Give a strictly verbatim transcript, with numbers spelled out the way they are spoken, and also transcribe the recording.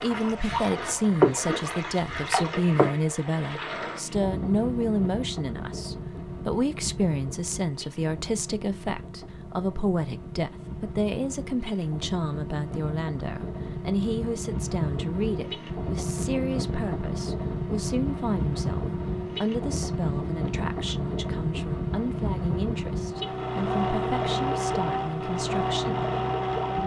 Even the pathetic scenes, such as the death of Zerbino and Isabella, stir no real emotion in us, but we experience a sense of the artistic effect of a poetic death. But there is a compelling charm about the Orlando, and he who sits down to read it with serious purpose will soon find himself under the spell of an attraction which comes from unflagging interest and from perfection of style and construction.